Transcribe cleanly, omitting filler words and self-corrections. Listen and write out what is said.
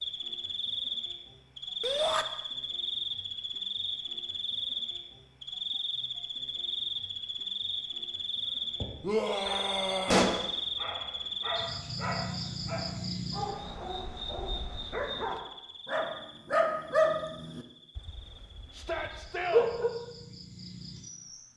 Stand still!